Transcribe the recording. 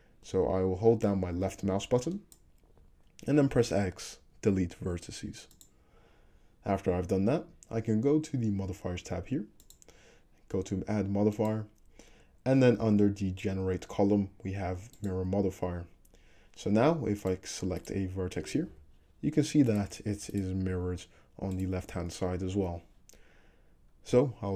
So I will hold down my left mouse button and then press X, delete vertices. After I've done that, I can go to the modifiers tab here, go to add modifier, and then under the generate column, we have mirror modifier. So now if I select a vertex here, you can see that it is mirrored on the left-hand side as well. So I'll